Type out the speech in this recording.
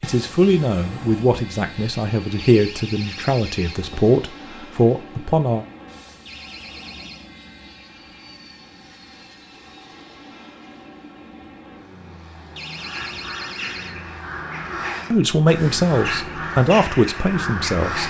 It is fully known with what exactness I have adhered to the neutrality of this port, for, upon our boats will make themselves, and afterwards pay for themselves.